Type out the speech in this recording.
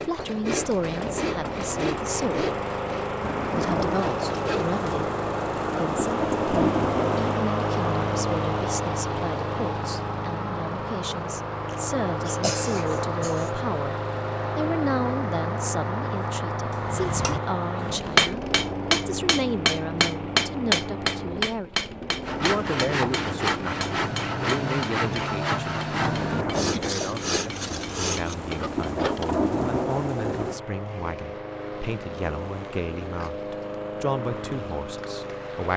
Flattering historians have concealed the story, but have divulged the reveille. Inside, even in the kingdoms where their business supplied the courts, and, on occasions, served as an auxiliary to the royal power, they were now and then suddenly ill-treated. Since we are in China, let us remain there a moment to note a peculiarity. You want to learn a new pursuit now. You may get educated today. Tear it out later. Bring down the incline before you, an ornamental spring wagon, painted yellow and gaily marked, drawn by 2 horses. A wagon